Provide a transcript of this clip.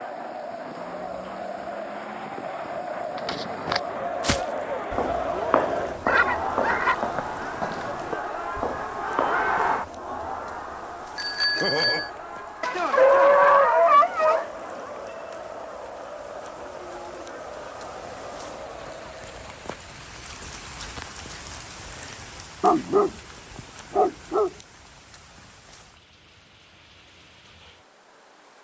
(no speech)